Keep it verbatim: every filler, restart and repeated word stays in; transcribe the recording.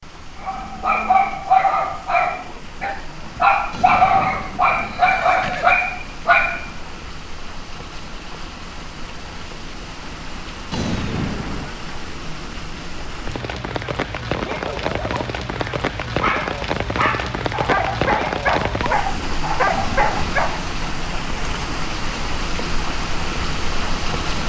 (no speech)